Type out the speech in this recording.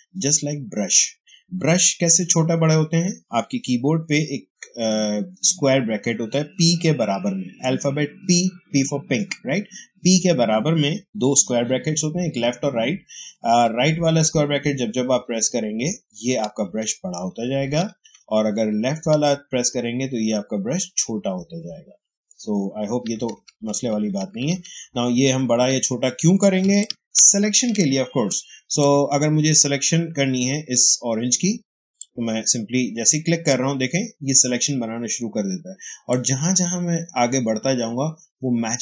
Just like brush कैसे छोटा बड़ा होते हैं, आपके कीबोर्ड पे एक स्क्वायर ब्रैकेट होता है P के बराबर में, alphabet P for pink, right. P के बराबर में 2 स्क्वायर ब्रैकेट्स होते हैं, एक लेफ्ट और राइट। राइट वाला स्क्वायर ब्रैकेट जब आप प्रेस करेंगे ये आपका ब्रश बड़ा होता जाएगा, और अगर लेफ्ट वाला प्रेस करेंगे तो ये आपका ब्रश छोटा होता जाएगा। सो आई होप ये तो मसले वाली बात नहीं है। नाउ ये हम बड़ा या छोटा क्यों करेंगे, सिलेक्शन के लिए ऑफ कोर्स। सो अगर मुझे सिलेक्शन करनी है इस ऑरेंज की, तो मैं सिंपली जैसे ही क्लिक कर रहा हूं, देखें ये सिलेक्शन बनाना शुरू कर देता है, और जहां जहां मैं आगे बढ़ता जाऊंगा वो मैच